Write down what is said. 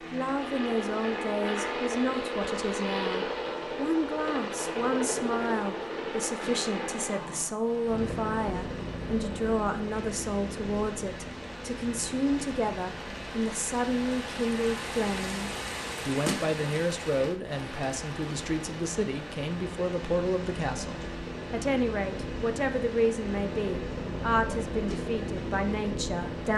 Love in those old days was not what it is now. One glance, one smile was sufficient to set the soul on fire and to draw another soul towards it, to consume together in the suddenly kindled flame. He went by the nearest road, and passing through the streets of the city, came before the portal of the castle. At any rate, whatever the reason may be, art has been defeated by nature.